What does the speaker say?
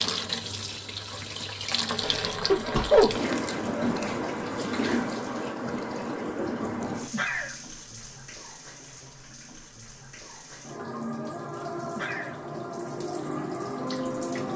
(no speech)